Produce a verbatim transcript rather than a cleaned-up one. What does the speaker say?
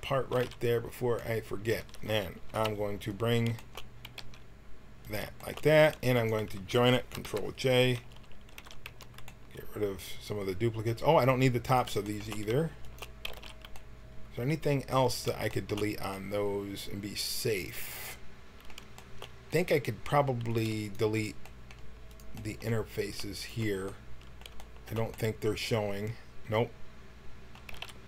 part right there before I forget. Then I'm going to bring that like that, and I'm going to join it, Control J, get rid of some of the duplicates. Oh, I don't need the tops of these either. Is there anything else that I could delete on those and be safe? I think I could probably delete the interfaces here. I don't think they're showing. Nope.